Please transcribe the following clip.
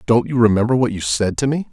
Don't you remember what you said to me?